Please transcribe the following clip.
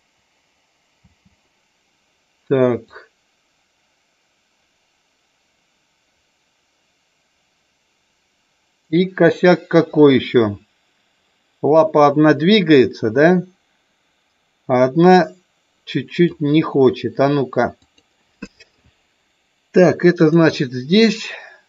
Так. И косяк какой еще? Лапа одна двигается, да? А одна чуть-чуть не хочет. А ну-ка. Так, это значит здесь